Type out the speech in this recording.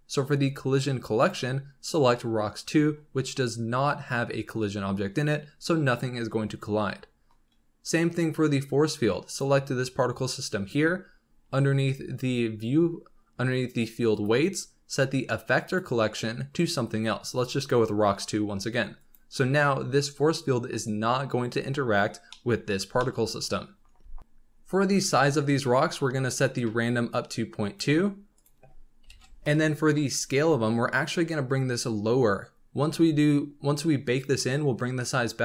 So for the collision collection, select Rocks 2, which does not have a collision object in it, so nothing is going to collide. Same thing for the force field. Select this particle system here. Underneath the field weights, set the effector collection to something else. Let's just go with Rocks 2 once again. So now this force field is not going to interact with this particle system. For the size of these rocks, we're going to set the random up to 0.2. And then for the scale of them, we're actually going to bring this lower. Once we bake this in, we'll bring the size back